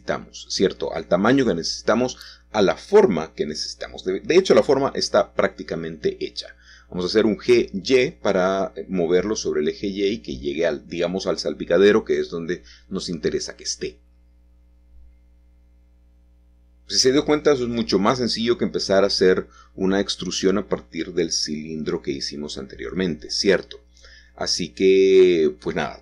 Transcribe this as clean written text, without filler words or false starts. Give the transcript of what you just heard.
necesitamos, ¿cierto? Al tamaño que necesitamos, a la forma que necesitamos. De hecho, la forma está prácticamente hecha. Vamos a hacer un GY para moverlo sobre el eje Y y que llegue al, digamos, al salpicadero, que es donde nos interesa que esté. Si se dio cuenta, eso es mucho más sencillo que empezar a hacer una extrusión a partir del cilindro que hicimos anteriormente, ¿cierto? Así que, pues nada,